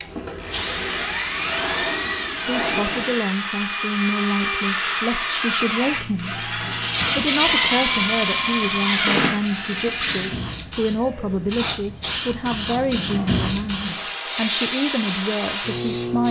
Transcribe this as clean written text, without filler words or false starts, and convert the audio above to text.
He trotted along faster and more lightly, lest she should wake him. It did not occur to her that he was one of her friends the gypsies, who in all probability would have very genial manners, and she even observed that he smiled